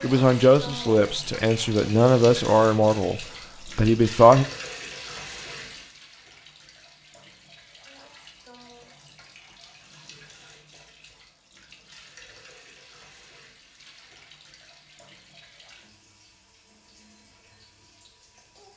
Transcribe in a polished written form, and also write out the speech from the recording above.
It was on Joseph's lips to answer that none of us are immortal, but he bethought